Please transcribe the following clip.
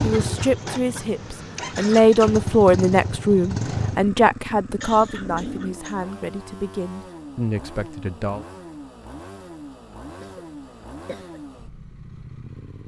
He was stripped to his hips and laid on the floor in the next room, and Jack had the carving knife in his hand ready to begin. Didn't expect it a doll.